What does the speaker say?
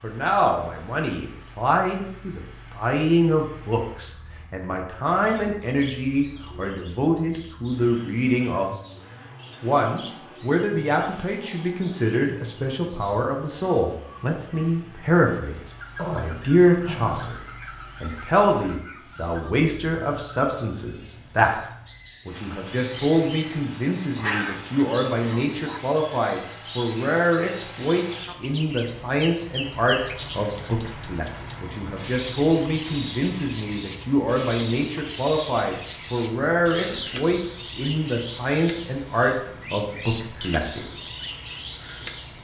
For now my money is applied to the buying of books, and my time and energy are devoted to the reading of 1. Whether the appetite should be considered a special power of the soul. Let me paraphrase my dear Chaucer, and tell thee, thou waster of substances, that what you have just told me convinces me that you are by nature qualified for rare exploits in the science and art of book collecting. What you have just told me convinces me that you are by nature qualified for rare exploits in the science and art of book collecting.